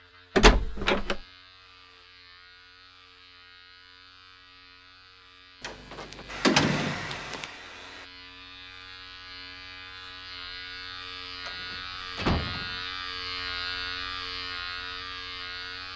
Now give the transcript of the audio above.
(no speech)